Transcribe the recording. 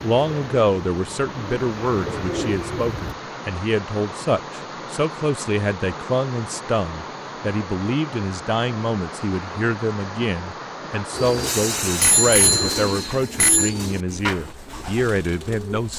Long ago there were certain bitter words which he had spoken, and he had told such. So closely had they clung and stung, that he believed in his dying moments he would hear them again, and so go to his grave with their reproaches ringing in his ear. Here had been no